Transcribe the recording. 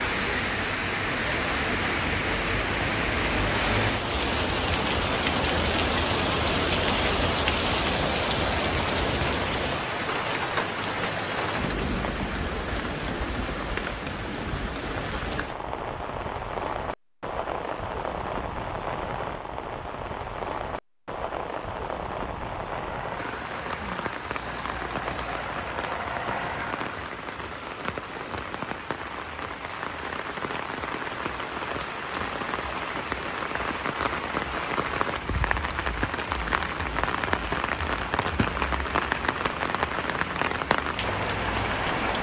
(no speech)